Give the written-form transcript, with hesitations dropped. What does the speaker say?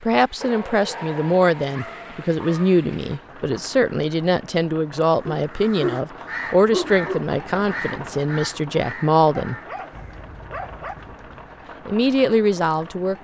Perhaps it impressed me the more then, because it was new to me, but it certainly did not tend to exalt my opinion of, or to strengthen my confidence in, Mr. Jack Maldon. Immediately resolved to work